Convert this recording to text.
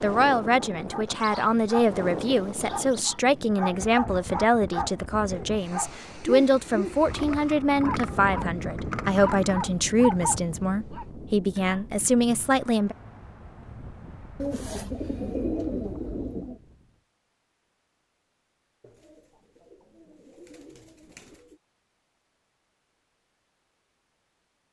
The Royal Regiment, which had, on the day of the review, set so striking an example of fidelity to the cause of James, dwindled from 1,400 men to 500. "I hope I don't intrude, Miss Dinsmore," he began, assuming a slightly